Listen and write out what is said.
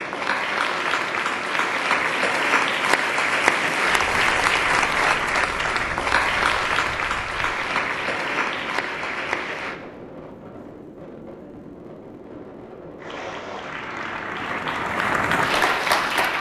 (no speech)